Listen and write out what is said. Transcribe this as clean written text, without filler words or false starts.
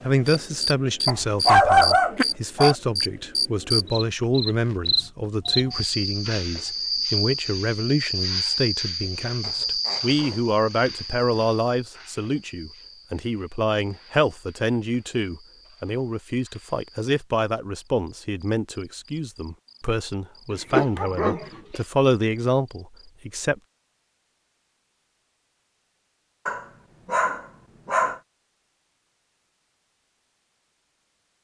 Having thus established himself in power, his first object was to abolish all remembrance of the 2 preceding days, in which a revolution in the state had been canvassed. "We who are about to peril our lives salute you," and he replying, "Health attend you too," and they all refused to fight, as if by that response he had meant to excuse them. A person was found, however, to follow the example, except